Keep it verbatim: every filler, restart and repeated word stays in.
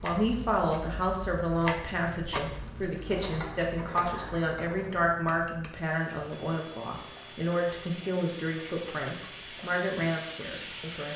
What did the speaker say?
While he followed, the house servant along the passage through the kitchen, stepping cautiously on every dark mark in the pattern of the oilcloth in order to conceal his dirty footprints. Margaret ran upstairs.